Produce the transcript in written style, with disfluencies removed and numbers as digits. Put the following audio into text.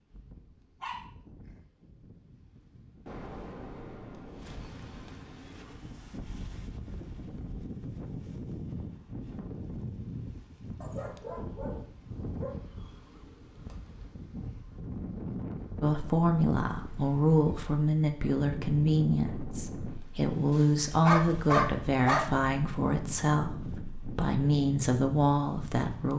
A formula or rule for manipular convenience. It will lose all the good of verifying for itself by means of the wall of that rule.